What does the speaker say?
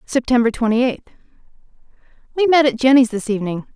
September 28th. We met at Jenny's this evening.